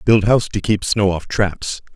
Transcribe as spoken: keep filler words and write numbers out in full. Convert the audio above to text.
Build house to keep snow off traps.